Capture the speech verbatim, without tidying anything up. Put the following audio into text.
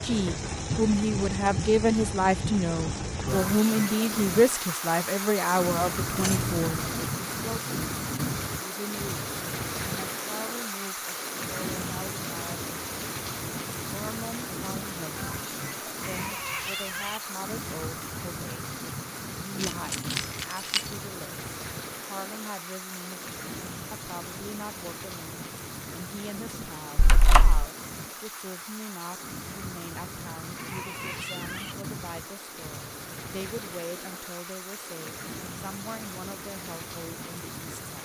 He, whom he would have given his life to know, for whom indeed he risked his life every hour of the twenty-four. Then, with a half-smothered oath, proclaimed, "You lie. Ask me to the list." Carling had risen in his seat, had probably not worked alone, and he and his pal, pals, would certainly not remain uptown either to examine or divide the spoil. They would wait until they were safe, somewhere in one of their households in the east side.